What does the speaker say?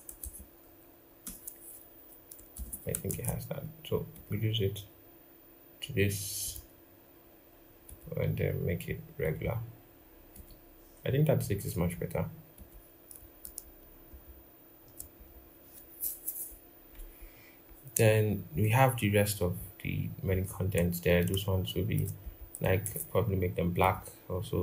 I think it has that, so reduce it to this and then make it regular. I think 36 is much better. Then we have the rest of the main contents there. Those ones will be like, probably make them black also.